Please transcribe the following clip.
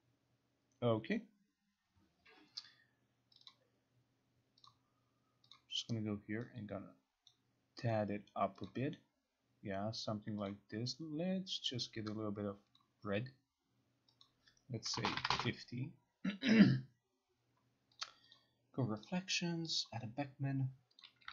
Okay. Just gonna go here and gonna tad it up a bit. Yeah, something like this. Let's just get a little bit of red. Let's say 50. Go reflections, add a Beckman.